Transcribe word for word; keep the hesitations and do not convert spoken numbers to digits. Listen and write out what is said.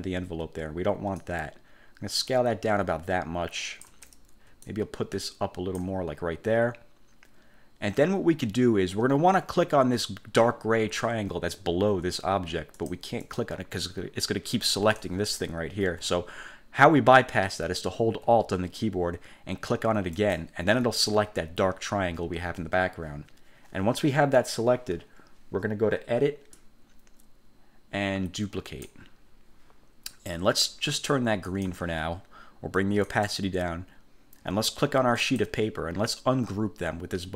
the envelope there. We don't want that. I'm going to scale that down about that much. Maybe I'll put this up a little more, like right there. And then what we could do is we're going to want to click on this dark gray triangle that's below this object, but we can't click on it because it's going to keep selecting this thing right here. So how we bypass that is to hold Alt on the keyboard and click on it again, and then it'll select that dark triangle we have in the background. And once we have that selected, we're going to go to Edit and Duplicate. And let's just turn that green for now. We'll bring the opacity down. And let's click on our sheet of paper and let's ungroup them with this